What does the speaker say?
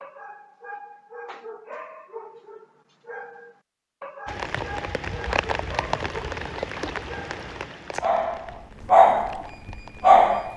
(no speech)